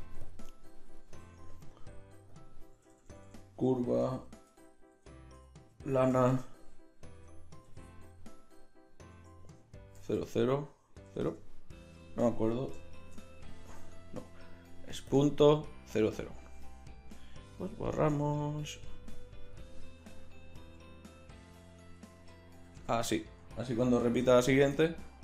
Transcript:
Kurwa. Lana. 0. No me acuerdo. No. Es punto 001. Pues borramos. Así. Así cuando repita la siguiente.